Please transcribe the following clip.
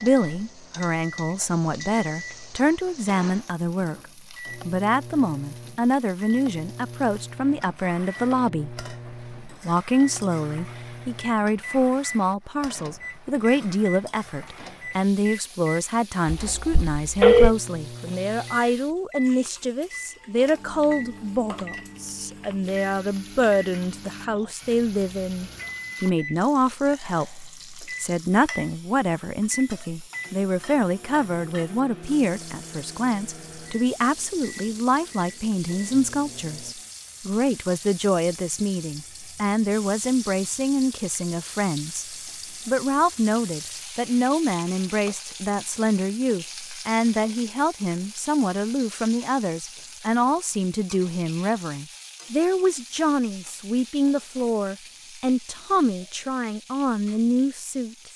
Billy, her ankle somewhat better, turned to examine other work. But at the moment, another Venusian approached from the upper end of the lobby. Walking slowly, he carried 4 small parcels with a great deal of effort, and the explorers had time to scrutinize him closely. When they are idle and mischievous, they are called boggarts, and they are a burden to the house they live in. He made no offer of help, said nothing whatever in sympathy. They were fairly covered with what appeared, at first glance, to be absolutely lifelike paintings and sculptures. Great was the joy at this meeting, and there was embracing and kissing of friends. But Ralph noted that no man embraced that slender youth, and that he held him somewhat aloof from the others, and all seemed to do him reverence. There was Johnny sweeping the floor, and Tommy trying on the new suit.